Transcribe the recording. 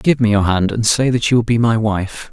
Give me your hand and say that you will be my wife.